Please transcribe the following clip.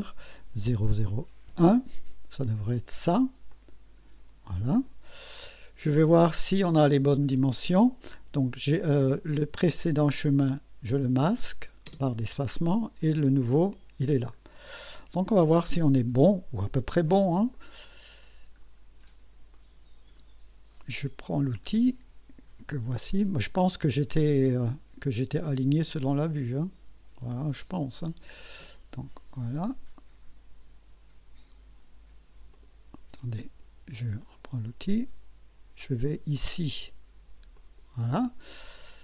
001, ça devrait être ça. Voilà. Je vais voir si on a les bonnes dimensions. Donc j'ai le précédent chemin, je le masque, barre d'espacement, et le nouveau, il est là. Donc on va voir si on est bon, ou à peu près bon, hein. Je prends l'outil que voici. Moi, je pense que j'étais aligné selon la vue, hein. Voilà, je pense, hein. Donc voilà. Attendez, je reprends l'outil. Je vais ici. Voilà.